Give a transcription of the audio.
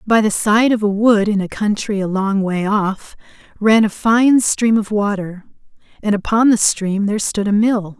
By the side of a wood in a country a long way off ran a fine stream of water, and upon the stream there stood a mill.